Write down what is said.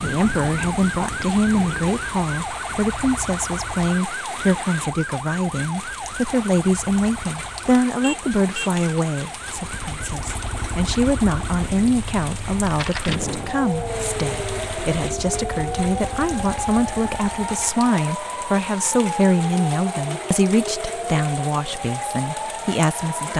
The emperor had been brought to him in the great hall, where the princess was playing Here Comes the Duke of Riding with her ladies-in-waiting. "Then let the bird fly away," said the princess, and she would not on any account allow the prince to come. "Stay, it has just occurred to me that I want someone to look after the swine, for I have so very many of them." As he reached down the wash basin, he asked Mrs.